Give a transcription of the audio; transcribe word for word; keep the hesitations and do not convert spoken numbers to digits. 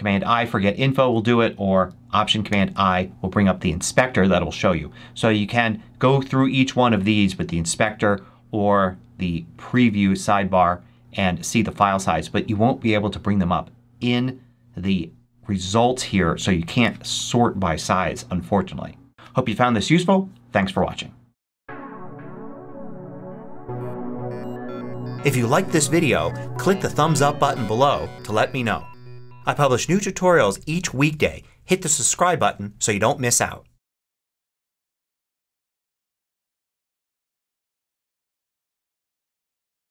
Command I for get info will do it, or Option Command I will bring up the inspector that will show you. So you can go through each one of these with the inspector or the preview sidebar and see the file size, but you won't be able to bring them up in the results here, so you can't sort by size, unfortunately. Hope you found this useful. Thanks for watching. If you liked this video, click the thumbs up button below to let me know. I publish new tutorials each weekday. Hit the subscribe button so you don't miss out.